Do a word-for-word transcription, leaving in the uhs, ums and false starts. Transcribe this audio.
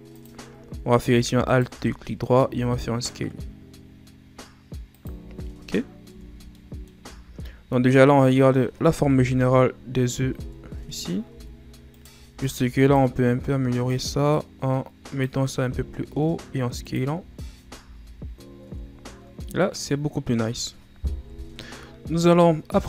On va faire ici un Alt, clic droit et on va faire un Scale. Ok. Donc déjà là, on regarde la forme générale des œufs ici. Juste que là, on peut un peu améliorer ça en mettant ça un peu plus haut et en scalant. Là, c'est beaucoup plus nice. Nous allons à